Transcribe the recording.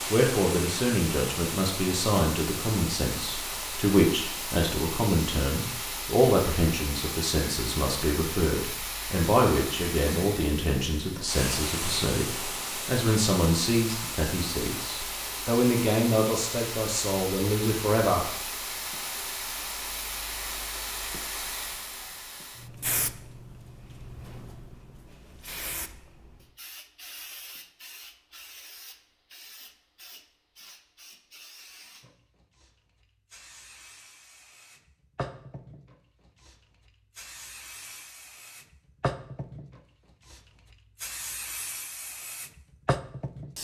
Wherefore the discerning judgment must be assigned to the common sense, to which, as to a common term, all apprehensions of the senses must be referred, and by which again all the intentions of the senses are perceived, as when someone sees that he sees. Though in the game thou dost stake thy soul and lose it forever.